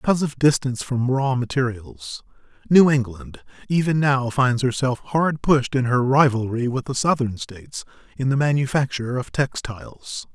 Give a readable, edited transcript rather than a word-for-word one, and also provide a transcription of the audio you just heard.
positive distance from raw materials. New England even now finds herself hard pushed in her rivalry with the southern states in the manufacture of textiles.